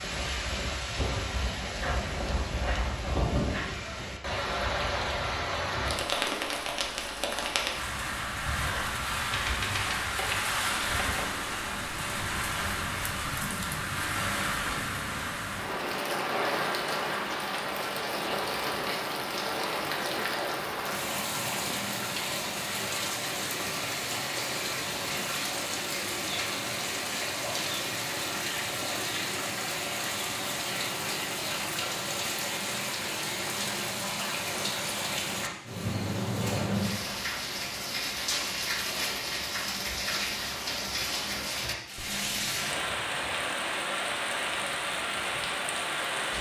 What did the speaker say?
(no speech)